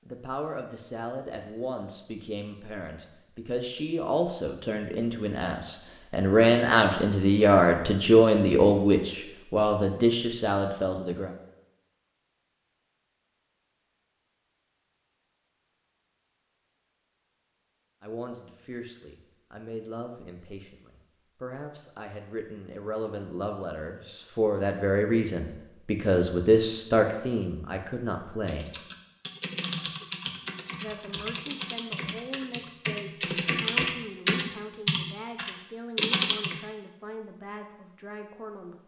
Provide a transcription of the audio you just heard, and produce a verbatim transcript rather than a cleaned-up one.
The power of the salad at once became apparent, because she also turned into an ass, and ran out into the yard to join the old witch, while the dish of salad fell to the ground. I wanted fiercely, I made love impatiently. Perhaps I had written irrelevant love letters for that very reason, because with this stark theme I could not play. That the merchant spent the whole next day counting and recounting the bags and failing each one and trying to find the bag of dried corn on the